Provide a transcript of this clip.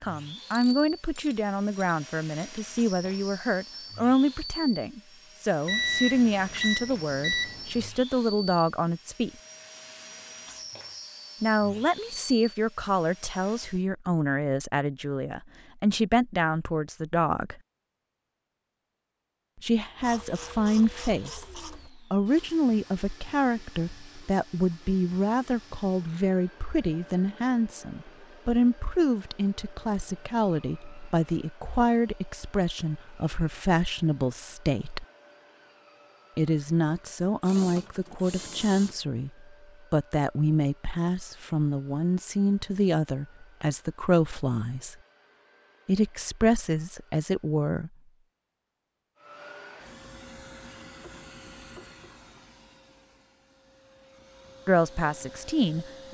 Come, I'm going to put you down on the ground for a minute to see whether you were hurt or only pretending." So, suiting the action to the word, she stood the little dog on its feet. "Now let me see if your collar tells who your owner is," added Julia, and she bent down towards the dog. "She has a fine face, originally of a character that would be rather called very pretty than handsome, but improved into classicality by the acquired expression of her fashionable state. It is not so unlike the Court of Chancery, but that we may pass from the one scene to the other as the crow flies. It expresses, as it were, Girls past 16